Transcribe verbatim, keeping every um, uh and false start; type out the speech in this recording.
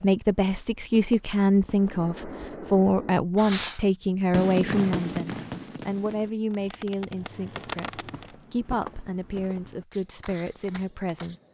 Make the best excuse you can think of for at once taking her away from London, and whatever you may feel in secret, keep up an appearance of good spirits in her presence.